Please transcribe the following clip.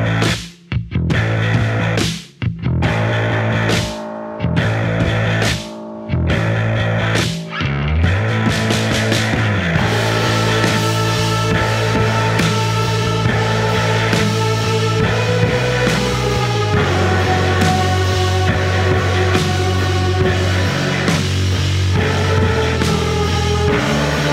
(no speech)